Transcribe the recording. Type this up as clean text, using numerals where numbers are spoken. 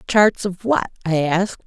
Charts of what? I asked.